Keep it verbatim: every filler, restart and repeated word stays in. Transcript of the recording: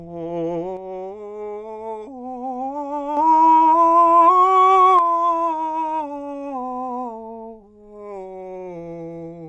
(no speech)